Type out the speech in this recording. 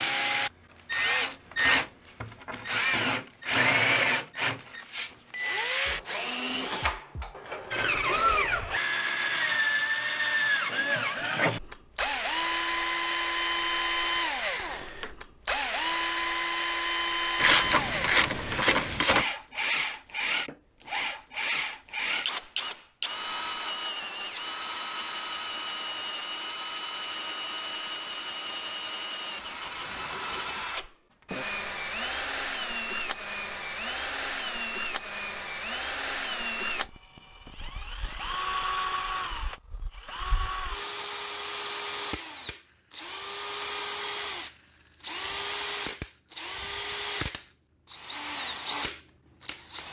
(no speech)